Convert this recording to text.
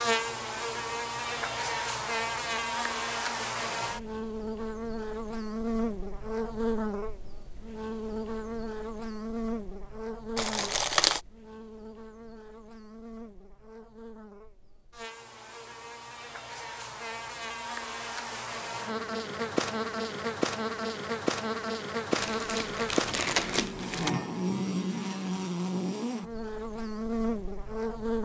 (no speech)